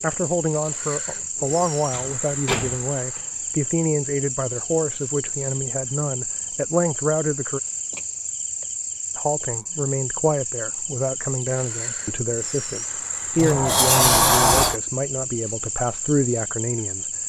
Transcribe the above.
After holding on for a long while without even giving way, the Athenians, aided by their horse, of which the enemy had none, at length routed the halting, remained quiet there, without coming down again to their assistance, fearing that the army of Eurylochus might not be able to pass through the Acarnanians,